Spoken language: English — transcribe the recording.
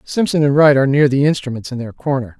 Simpson and Wright are near the instruments in their corner.